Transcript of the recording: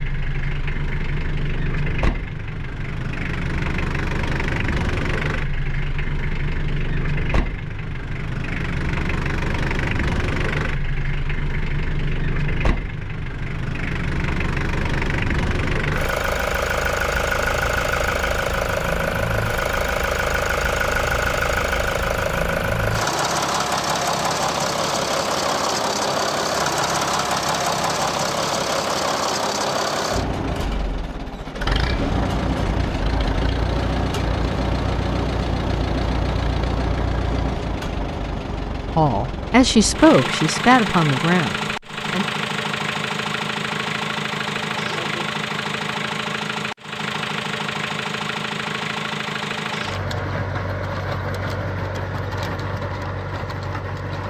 All. As she spoke, she spat upon the ground.